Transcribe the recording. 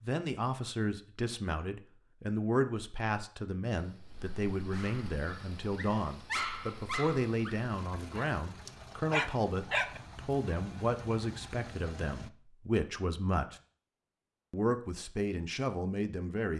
Then the officers dismounted, and the word was passed to the men that they would remain there until dawn. But before they lay down on the ground, Colonel Talbot told them what was expected of them, which was much. Work with spade and shovel made them very